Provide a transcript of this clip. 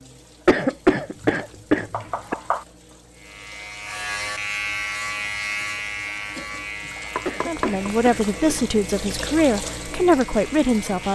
Gentleman, whatever the vicissitudes of his career, can never quite rid himself of